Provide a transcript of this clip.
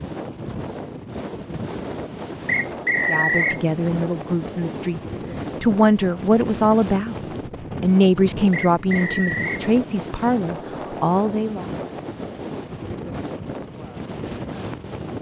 Gathered together in little groups in the streets to wonder what it was all about, and neighbors came dropping into Mrs. Tracy's parlor all day long.